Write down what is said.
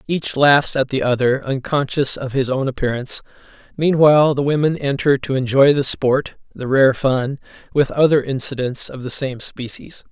Each laughs at the other, unconscious of his own appearance. Meanwhile, the women enter to enjoy the sport, the rare fun, with other incidents of the same species.